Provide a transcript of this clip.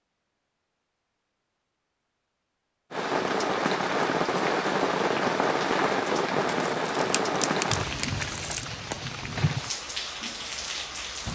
(no speech)